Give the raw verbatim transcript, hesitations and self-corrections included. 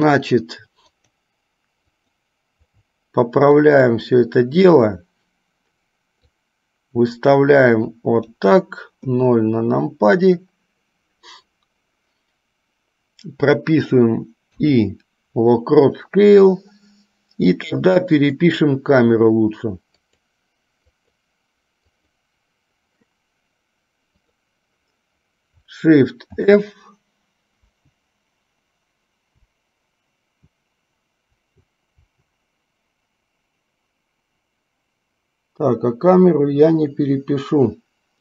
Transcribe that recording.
Значит, поправляем все это дело. Выставляем вот так. ноль на нампаде. Прописываем и Lockrod Scale. И тогда перепишем камеру лучше. Shift F. Так, а камеру я не перепишу.